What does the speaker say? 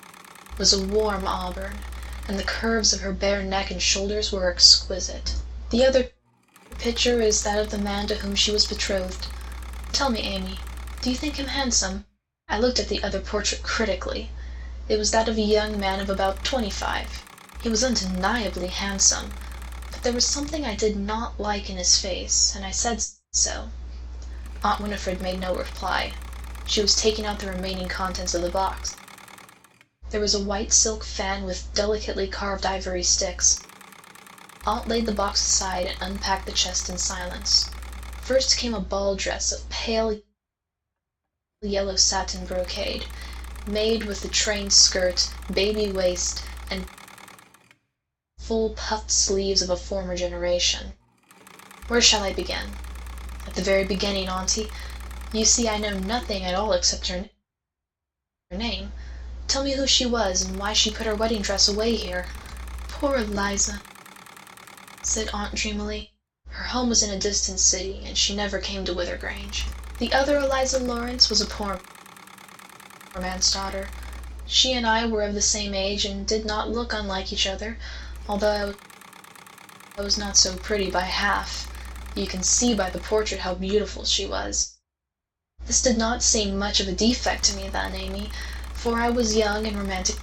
was a warm auburn, and the curves of her bare neck and shoulders were exquisite. The other picture is that of the man to whom she was betrothed. Tell me, Amy, do you think him handsome?" I looked at the other portrait critically. It was that of a young man of about 25. He was undeniably handsome, but there was something I did not like in his face, and I said so. Aunt Winnifred made no reply. She was taking out the remaining contents of the box. There was a white silk fan with delicately carved ivory sticks. Aunt laid the box aside and unpacked the chest in silence. First came a ball dress of pale yellow satin brocade, made with the trained skirt, baby waist, and full puffed sleeves of a former generation. Where shall I begin? At the very beginning, Auntie. You see, I know nothing at all except her name. Tell me who she was and why she put her wedding dress away here." "Poor Eliza," said Aunt dreamily. "Her home was in a distant city, and she never came to Wither Grange. The other Eliza Lawrence was a poor man's daughter. She and I were of the same age and did not look unlike each other, although I was not so pretty by half. You can see by the portrait how beautiful she was. This did not seem much of a defect to me then, Amy, for I was young and romantic